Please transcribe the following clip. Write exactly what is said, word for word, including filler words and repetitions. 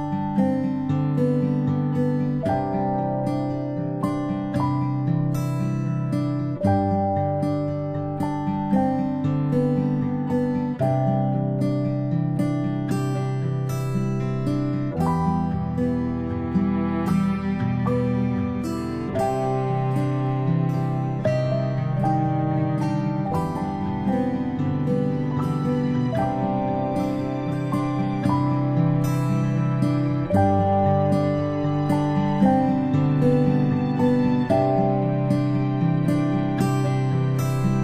(no speech)